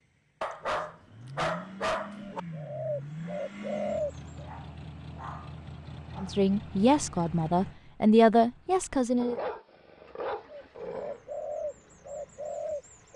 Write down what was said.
Answering, "Yes, godmother," and the other, "Yes, cousin."